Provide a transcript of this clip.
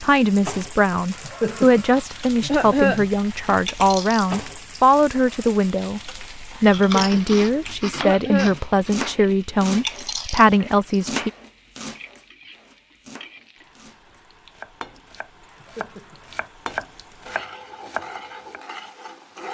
Kind Mrs. Brown, who had just finished helping her young charge all round, followed her to the window. "Never mind, dear," she said in her pleasant, cheery tone, patting Elsie's cheek.